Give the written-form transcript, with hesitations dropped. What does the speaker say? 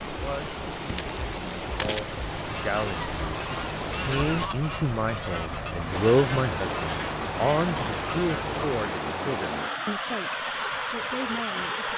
What? All challenge came into my head and drove my husband on to the cruel sword of the children. Mistake. It gave man